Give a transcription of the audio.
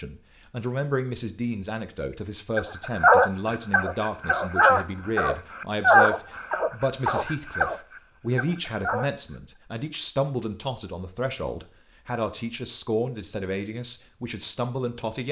and remembering Mrs. Dean's anecdote of his first attempt at enlightening the darkness in which he had been reared, I observed, "But, Mrs. Heathcliff, we have each had a commencement, and each stumbled and tottered on the threshold. Had our teachers scorned instead of aiding us, we should stumble and totter yet."